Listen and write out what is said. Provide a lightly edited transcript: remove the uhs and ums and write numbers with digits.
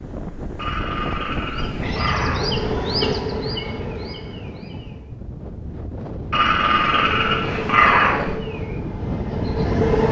(no speech)